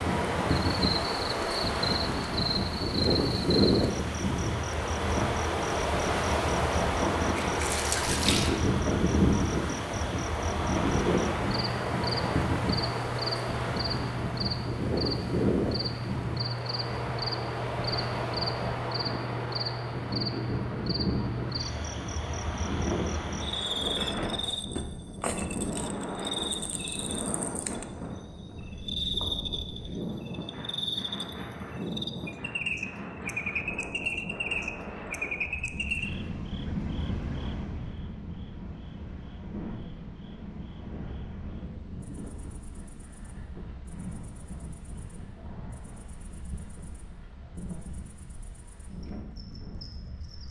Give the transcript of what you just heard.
(no speech)